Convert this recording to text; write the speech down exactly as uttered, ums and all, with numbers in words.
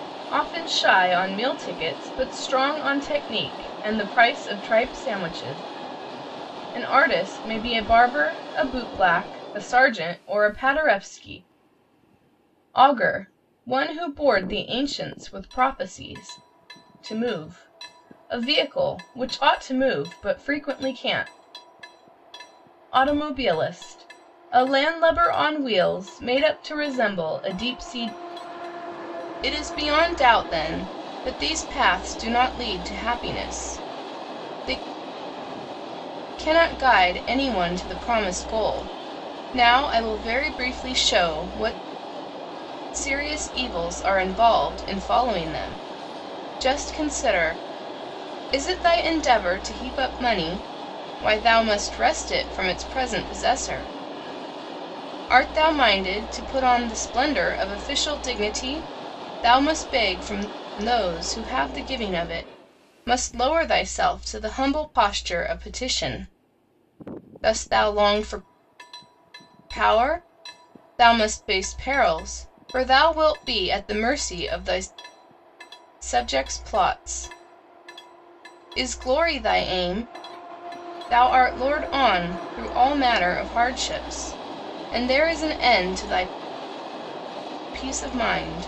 Often shy on meal tickets, but strong on technique and the price of tripe sandwiches. An artist may be a barber, a bootblack, a sergeant, or a Paderewski. Augur, one who bored the ancients with prophecies. To move. A vehicle which ought to move but frequently can't. Automobilist, a landlubber on wheels made up to resemble a deep-sea. It is beyond doubt, then, that these paths do not lead to happiness. They cannot guide anyone to the promised goal. Now I will very briefly show what serious evils are involved in following them. Just consider, is it thy endeavor to heap up money? Why, thou must wrest it from its present possessor. Art thou minded to put on the splendor of official dignity? Thou must beg from those who have the giving of it, must lower thyself to the humble posture of petition. Dost thou long for power? Thou must face perils, for thou wilt be at the mercy of thy subjects' plots. Is glory thy aim? Thou art lured on through all manner of hardships, and there is an end to thy peace of mind.